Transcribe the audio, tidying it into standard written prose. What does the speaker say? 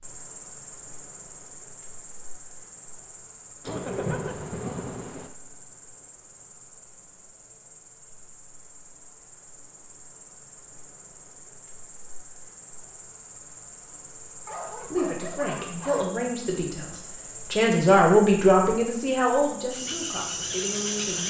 Leave it to Frank, and he'll arrange the details. Chances are we'll be dropping in to see how old Jesse Wilcox is getting on with his